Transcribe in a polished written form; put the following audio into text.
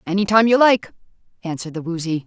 "Any time you like," answered the Woozy.